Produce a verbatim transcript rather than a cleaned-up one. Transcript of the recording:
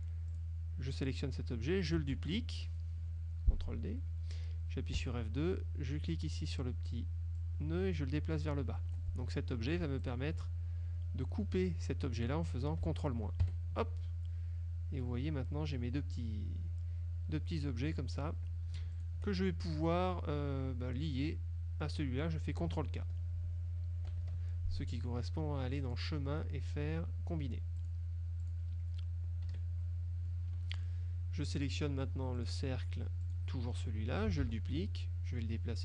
je sélectionne cet objet, je le duplique, contrôle D, j'appuie sur F deux, je clique ici sur le petit nœud et je le déplace vers le bas. Donc cet objet va me permettre de couper cet objet là en faisant contrôle moins. Hop, et vous voyez maintenant j'ai mes deux petits, deux petits objets comme ça que je vais pouvoir euh, bah, lier à celui-là. Je fais contrôle K, ce qui correspond à aller dans chemin et faire combiner. Je sélectionne maintenant le cercle, toujours celui-là, je le duplique, je vais le déplacer